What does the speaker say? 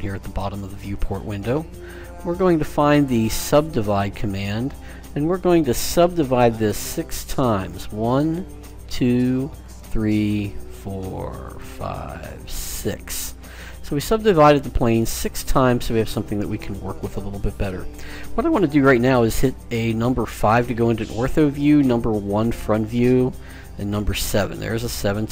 here at the bottom of the viewport window. We're going to find the subdivide command, and we're going to subdivide this 6 times. 1, 2, 3, 4, 5, 6. So we subdivided the plane 6 times, so we have something that we can work with a little bit better. What I want to do right now is hit a number 5 to go into an ortho view, number 1 front view, and number 7. There's a 7